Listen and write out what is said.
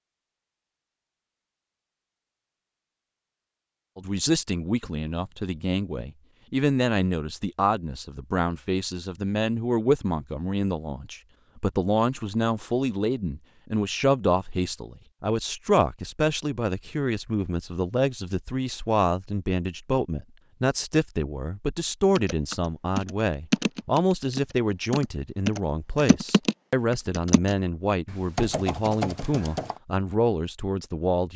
resisting weakly enough to the gangway. Even then I noticed the oddness of the brown faces of the men who were with Montgomery in the launch. But the launch was now fully laden, and was shoved off hastily. I was struck especially by the curious movements of the legs of the 3 swathed and bandaged boatmen. Not stiff they were, but distorted in some odd way, almost as if they were jointed in the wrong place. I rested on the men in white who were busily hauling the Puma on rollers towards the walled